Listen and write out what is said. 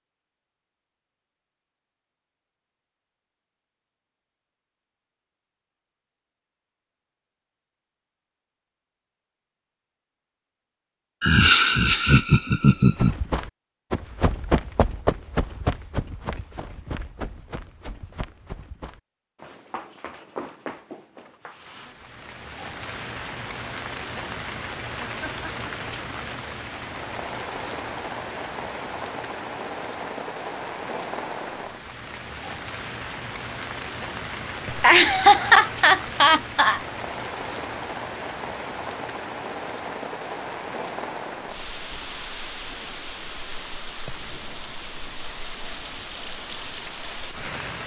(no speech)